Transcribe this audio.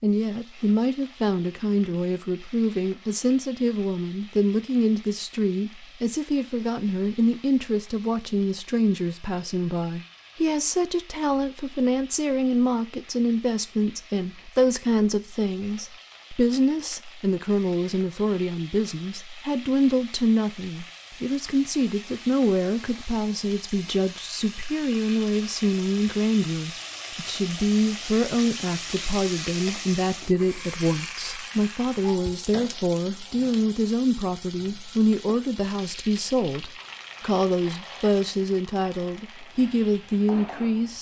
And yet he might have found a kinder way of reproving a sensitive woman than looking into the street as if he had forgotten her in the interest of watching the strangers passing by. "He has such a talent for financiering and markets and investments and those kinds of things." Business, and the Colonel was an authority on business, had dwindled to nothing. It was conceded that nowhere could the Palisades be judged superior in the way of scenery and grandeur. It should be her own act that parted them, and that did it at once. My father was, therefore, dealing with his own property when he ordered the house to be sold. Call those verses entitled, 'He giveth the increase